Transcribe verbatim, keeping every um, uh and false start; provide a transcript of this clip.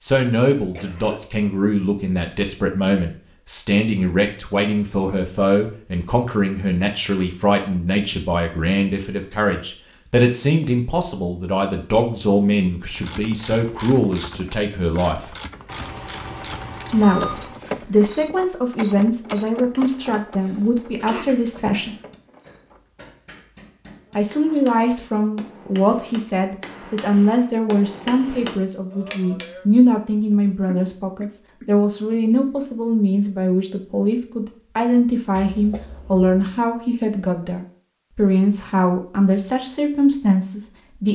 So noble did Dot's kangaroo look in that desperate moment, standing erect, waiting for her foe, and conquering her naturally frightened nature by a grand effort of courage, that it seemed impossible that either dogs or men should be so cruel as to take her life. Now, the sequence of events as I reconstruct them would be after this fashion. I soon realized from what he said that unless there were some papers of which we knew nothing in my brother's pockets, there was really no possible means by which the police could identify him or learn how he had got there. Experience how, under such circumstances,